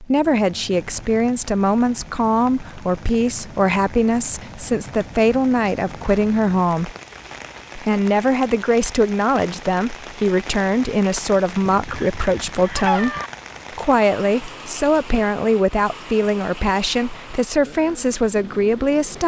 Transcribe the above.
Never had she experienced a moment's calm or peace or happiness since the fatal night of quitting her home, and never had the grace to acknowledge them, he returned in a sort of mock reproachful tone, quietly, so apparently without feeling or passion that Sir Francis was agreeably astonished.